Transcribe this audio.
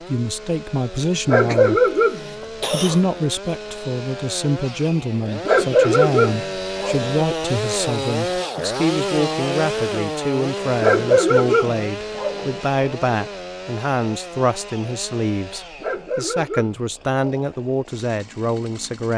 You mistake my position, Larry. It is not respectful that a simple gentleman, such as I am, should write to his sovereign. Steve was walking rapidly to and fro in a small glade, with bowed back and hands thrust in his sleeves. His seconds were standing at the water's edge rolling cigarettes.